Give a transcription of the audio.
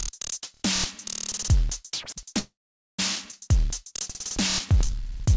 (no speech)